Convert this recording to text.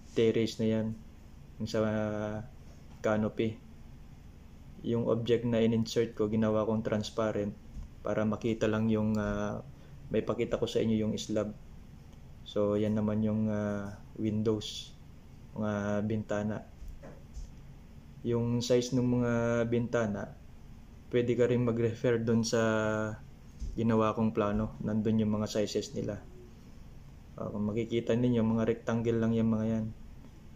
terrace na yan, yung sa canopy. Yung object na in-insert ko, ginawa kong transparent para makita lang yung may pakita ko sa inyo yung slab. So yan naman yung windows, mga bintana. Yung size ng mga bintana, pwede ka rin mag-refer doon sa ginawa kong plano. Nandun yung mga sizes nila. Kung makikita ninyo, mga rectangle lang yung mga yan.